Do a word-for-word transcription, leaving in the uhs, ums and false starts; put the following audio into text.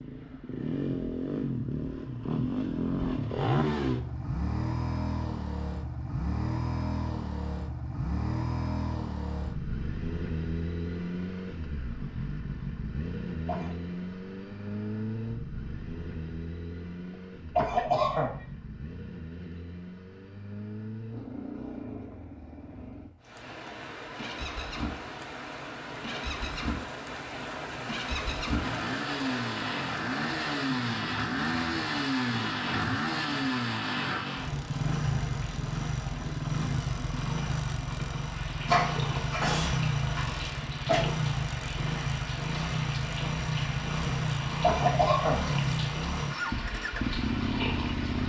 (no speech)